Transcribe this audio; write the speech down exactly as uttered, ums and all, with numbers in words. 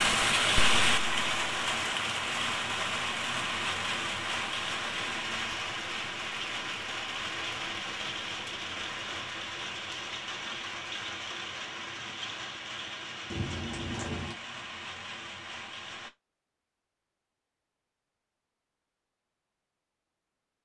(no speech)